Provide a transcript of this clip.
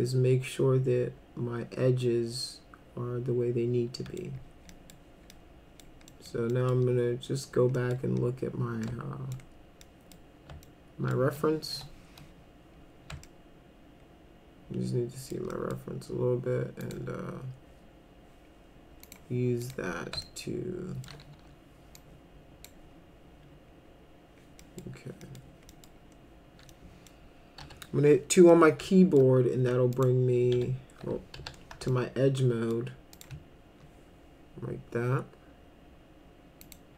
is make sure that my edges are the way they need to be. So now I'm going to just go back and look at my my reference. I just need to see my reference a little bit and use that to, okay. I'm going to hit 2 on my keyboard and that'll bring me to my edge mode like that.